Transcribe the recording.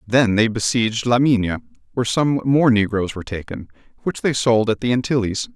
Then they besieged La Mina, where some more Negroes were taken, which they sold at the Antilles.